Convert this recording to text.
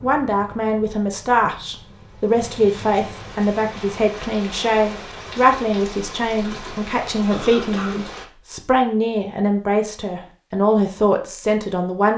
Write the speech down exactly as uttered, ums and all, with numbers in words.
One dark man with a moustache, the rest of his face and the back of his head clean shaved, rattling with his chains and catching her feet in them, sprang near and embraced her, and all her thoughts centred on the one